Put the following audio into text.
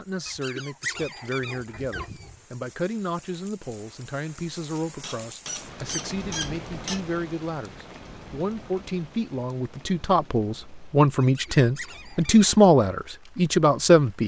not necessary to make the steps very near together, and by cutting notches in the poles and tying pieces of rope across, I succeeded in making 2 very good ladders. One 14 feet long with the 2 top poles, one from each tent, and 2 small ladders, each about 7 feet.